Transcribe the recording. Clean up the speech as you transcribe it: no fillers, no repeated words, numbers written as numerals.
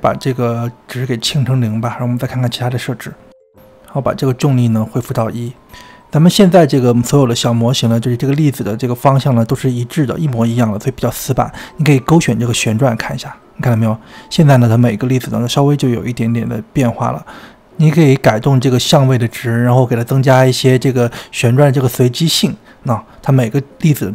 把这个值给清成0吧，然后我们再看看其他的设置。好，把这个重力呢恢复到1。咱们现在这个所有的小模型呢，就是这个粒子的这个方向呢都是一致的，一模一样的，所以比较死板。你可以勾选这个旋转看一下，你看到没有？现在呢，它每个粒子呢稍微就有一点点的变化了。你可以改动这个相位的值，然后给它增加一些这个旋转这个随机性。那它每个粒子